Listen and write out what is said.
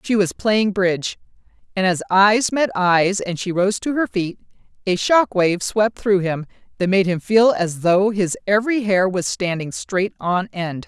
She was playing bridge, and as eyes met eyes and she rose to her feet, a shockwave swept through him that made him feel as though his every hair was standing straight on end.